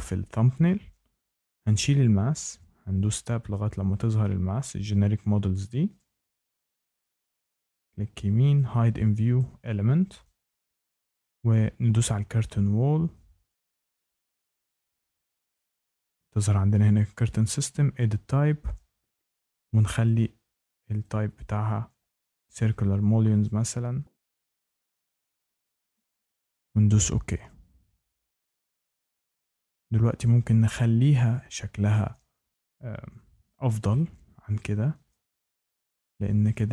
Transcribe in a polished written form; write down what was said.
في الثامبنيل هنشيل الماس، هندوس تاب لغاية لما تظهر الماس الجينيريك مودلز دي، كليك يمين hide in view element وندوس على الكيرتن وول، تظهر عندنا هنا curtain system edit type ونخلي التايب بتاعها circular mullions مثلا وندوس اوكي. دلوقتي ممكن نخليها شكلها افضل عن كده، لان كده